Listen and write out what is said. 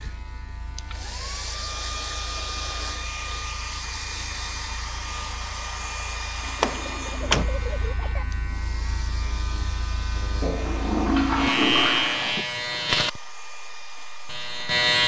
(no speech)